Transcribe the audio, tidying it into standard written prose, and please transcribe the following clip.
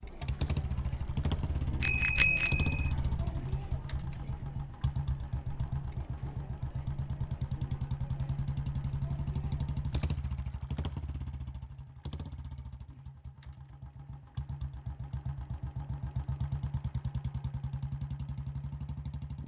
(no speech)